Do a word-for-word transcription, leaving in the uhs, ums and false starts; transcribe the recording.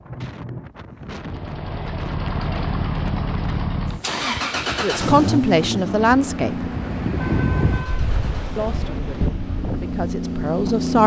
to its contemplation of the landscape. Lost on the river because its pearls of sorrow